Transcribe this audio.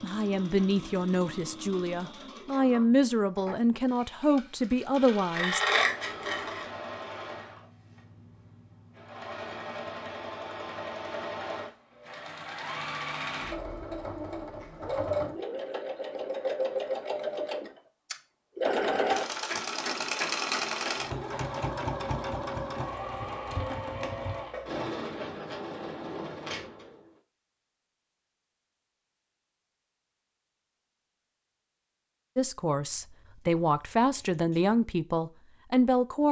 I am beneath your notice, Julia. I am miserable and cannot hope to be otherwise. Discourse. They walked faster than the young people, and Belcour